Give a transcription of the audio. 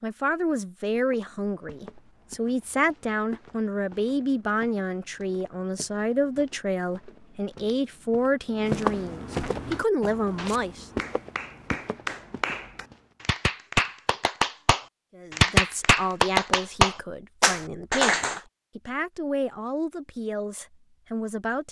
My father was very hungry, so he sat down under a baby banyan tree on the side of the trail and ate 4 tangerines. He couldn't live on mice. That's all the apples he could find in the pantry. He packed away all the peels and was about